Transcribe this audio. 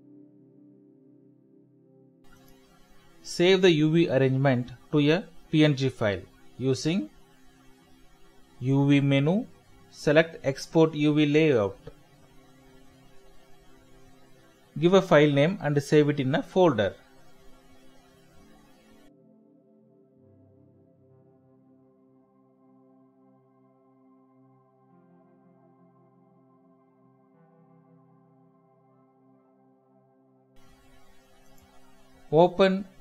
Save the UV arrangement to a PNG file using UV menu. Select Export UV Layout. Give a file name and save it in a folder. Open